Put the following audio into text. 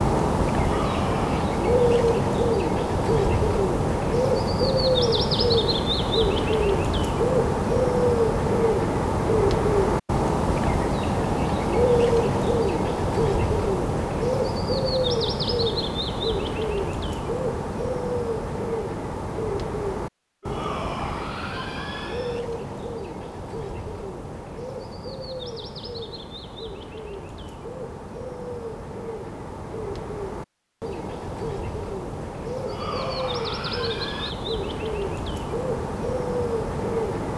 (no speech)